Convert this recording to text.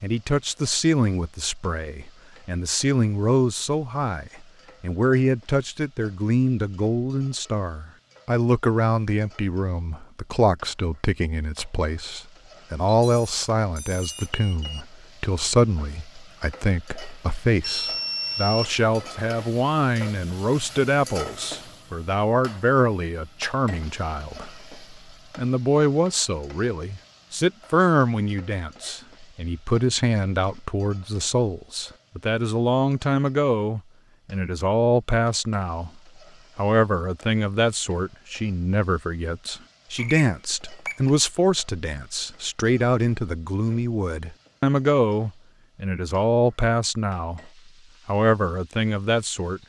And he touched the ceiling with the spray, and the ceiling rose so high, and where he had touched it there gleamed a golden star. I look around the empty room, the clock still ticking in its place, and all else silent as the tomb, till suddenly, I think, a face. Thou shalt have wine and roasted apples, for thou art verily a charming child. And the boy was so, really. Sit firm when you dance. And he put his hand out towards the souls. But that is a long time ago, and it is all past now. However, a thing of that sort she never forgets. She danced, and was forced to dance, straight out into the gloomy wood. Time ago, and it is all past now. However, a thing of that sort